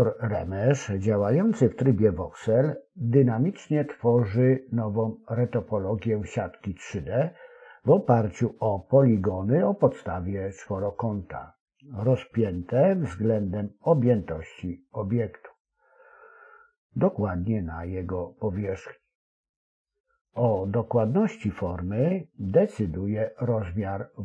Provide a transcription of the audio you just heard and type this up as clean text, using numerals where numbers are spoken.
RMS działający w trybie Voxel dynamicznie tworzy nową retopologię siatki 3D w oparciu o poligony o podstawie czworokąta, rozpięte względem objętości obiektu, dokładnie na jego powierzchni. O dokładności formy decyduje rozmiar